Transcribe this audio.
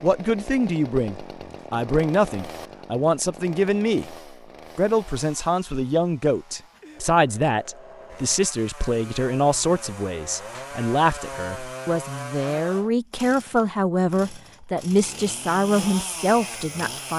What good thing do you bring? I bring nothing. I want something given me. Gretel presents Hans with a young goat. Besides that, the sisters plagued her in all sorts of ways and laughed at her. Was very careful, however, that Mr. Sorrow himself did not find